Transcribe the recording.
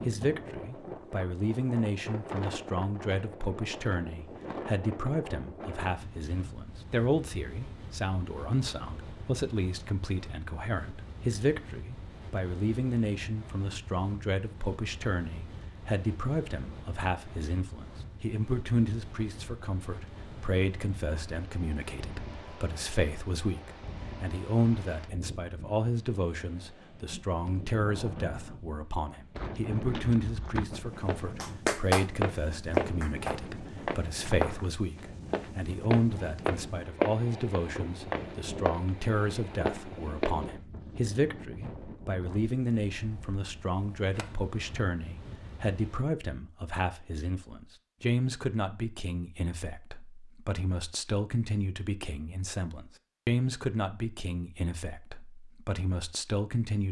His victory, by relieving the nation from a strong dread of popish tyranny, had deprived him of half his influence. Their old theory, sound or unsound, was at least complete and coherent. His victory, by relieving the nation from the strong dread of popish tyranny, had deprived him of half his influence. He importuned his priests for comfort, prayed, confessed, and communicated, but his faith was weak, and he owned that, in spite of all his devotions, the strong terrors of death were upon him. He importuned his priests for comfort, prayed, confessed, and communicated, but his faith was weak, and he owned that, in spite of all his devotions, the strong terrors of death were upon him. His victory, by relieving the nation from the strong dread of popish tyranny, had deprived him of half his influence. James could not be king in effect, but he must still continue to be king in semblance. James could not be king in effect, but he must still continue